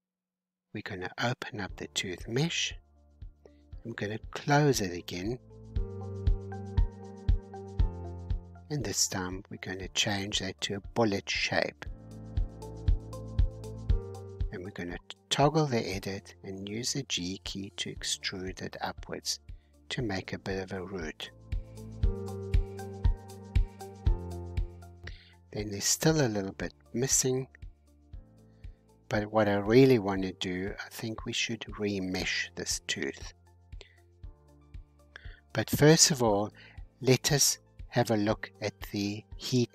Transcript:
we're going to open up the tooth mesh. I'm going to close it again. And this time we're going to change that to a bullet shape. And we're going to toggle the edit and use the G key to extrude it upwards to make a bit of a root. Then there's still a little bit missing. But what I really want to do, I think we should remesh this tooth. But first of all, let us have a look at the heat